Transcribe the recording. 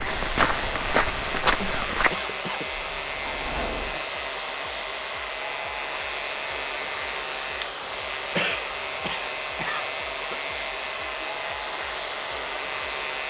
(no speech)